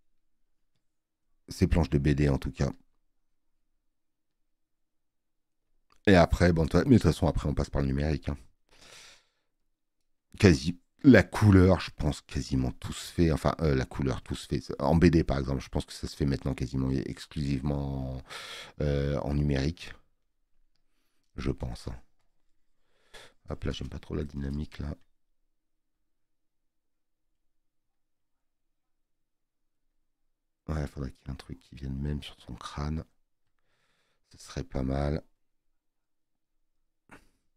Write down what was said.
ces planches de BD en tout cas. Et après, bon, mais de toute façon, après, on passe par le numérique. Hein. Quasi. La couleur, je pense quasiment tout se fait. Enfin, la couleur, tout se fait. En BD, par exemple, je pense que ça se fait maintenant quasiment exclusivement en numérique. Je pense. Hein. Hop, là, j'aime pas trop la dynamique, là. Ouais, il faudrait qu'il y ait un truc qui vienne même sur son crâne. Ce serait pas mal.